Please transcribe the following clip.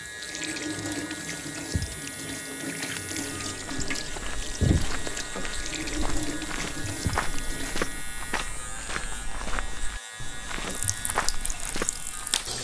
(no speech)